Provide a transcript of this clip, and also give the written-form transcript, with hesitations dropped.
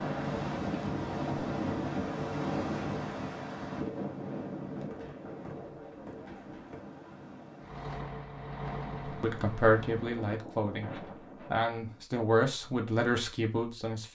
with comparatively light clothing, and still worse, with leather ski boots on his feet.